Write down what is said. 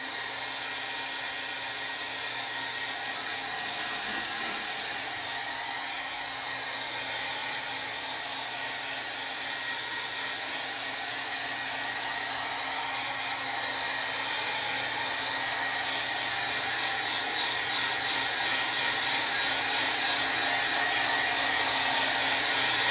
(no speech)